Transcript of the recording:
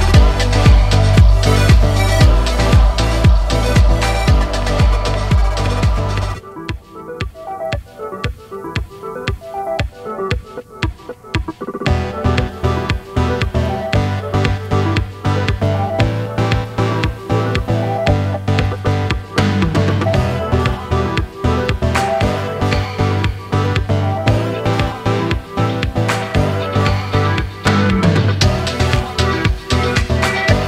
(no speech)